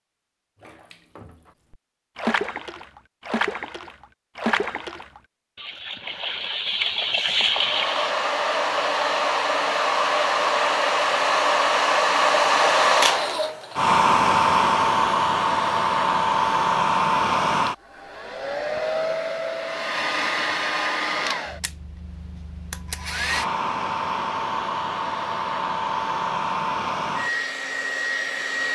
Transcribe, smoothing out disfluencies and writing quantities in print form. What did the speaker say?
(no speech)